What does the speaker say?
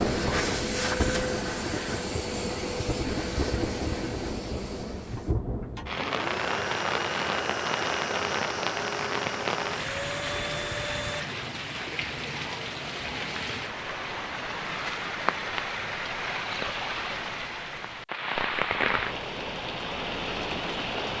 (no speech)